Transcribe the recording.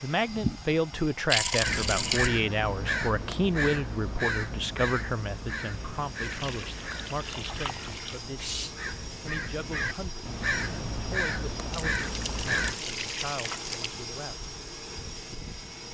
The magnet failed to attract after about 48 hours, for a keen-witted reporter discovered her methods and promptly published them. Marx's strength was this when he juggled hunting, toyed with power, child with a route.